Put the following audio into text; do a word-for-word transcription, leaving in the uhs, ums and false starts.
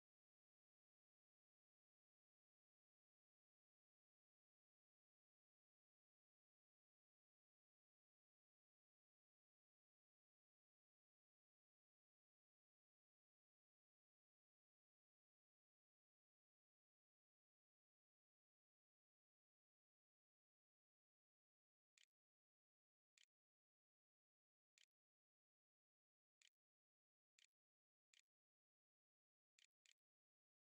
(no speech)